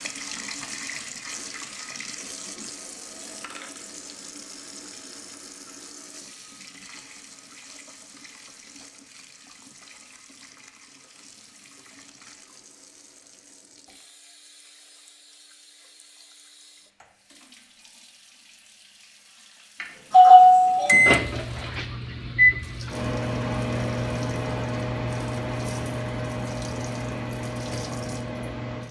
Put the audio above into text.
(no speech)